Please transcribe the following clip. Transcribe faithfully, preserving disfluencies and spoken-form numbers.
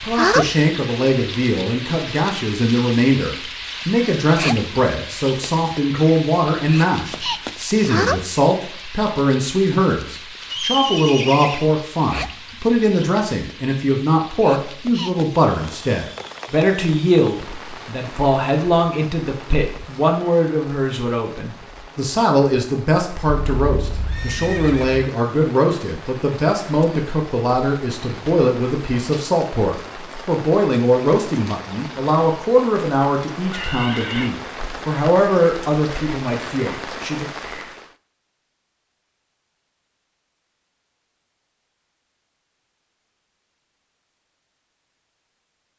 Pull off the shank of a leg of veal and cut gashes in the remainder. Make a dressing of bread, soaked soft in cold water and mashed. Season it with salt, pepper, and sweet herbs. Chop a little raw pork fine. Put it in the dressing, and if you have not pork, use a little butter instead. Better to yield than fall headlong into the pit. One word of hers would open. The saddle is the best part to roast. The shoulder and leg are good roasted, but the best mode to cook the latter is to boil it with a piece of salt pork. For boiling or roasting mutton, allow a quarter of an hour to each pound of meat. For however other people might feel, should